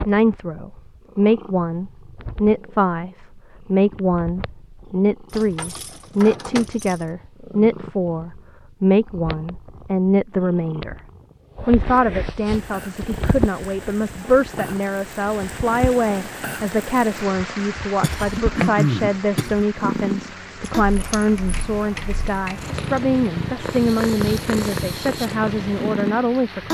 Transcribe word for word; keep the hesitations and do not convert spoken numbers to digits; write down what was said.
Ninth row, make one, knit five, make one, knit three, knit two together, knit four, make one, and knit the remainder. When he thought of it, Dan felt as if he could not wait, but must burst that narrow cell and fly away, as the caddisworms he used to watch by the brookside shed their stony coffins, to climb the ferns and soar into the sky, scrubbing and dusting among the nations as they set their houses in order not only for